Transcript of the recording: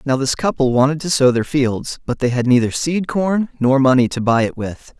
Now this couple wanted to sow their fields, but they had neither seed corn nor money to buy it with.